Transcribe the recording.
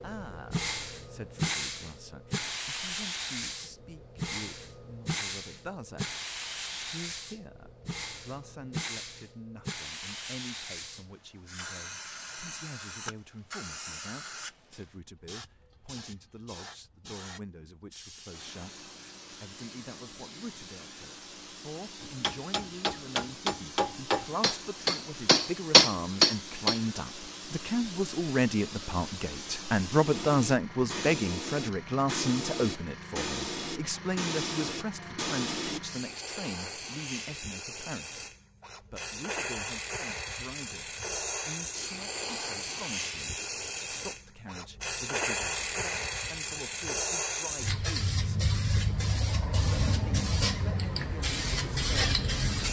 "Ah," said Frederick Larsan, "if you want to speak with Robert Darzac, he is here." Larsan neglected nothing in any case on which he was engaged. "Concierges will be able to inform us, no doubt," said Rouletabille, pointing to the lodge, the door and windows of which were close shut. Evidently that was what Rouletabille thought, for, enjoining Louis to remain hidden, he clasped the trunk with his vigorous arms and climbed up. The cab was already at the park gate, and Robert Darzac was begging Frederick Larsan to open it for him, explaining that he was pressed for time to catch the next train, leaving Epinay for Paris. But Rouletabille had ceased driving, and slightly to his astonishment, stopped the carriage with a vigorous pull, and from a force would drive home, said the man. "Let me be on the other side."